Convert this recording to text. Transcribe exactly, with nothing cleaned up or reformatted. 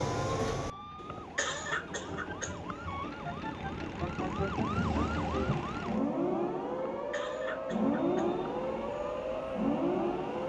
(no speech)